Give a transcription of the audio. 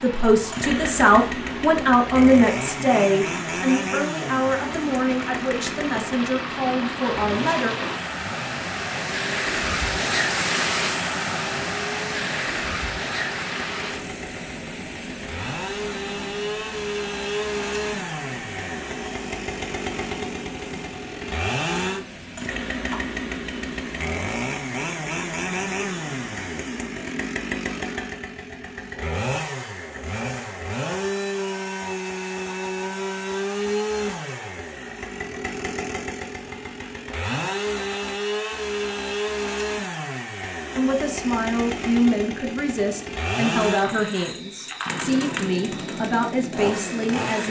The post to the south went out on the next day, and the early hour of the morning at which the messenger called for our letter and with a smile few men could resist, and held out her hands, seized me about as basely as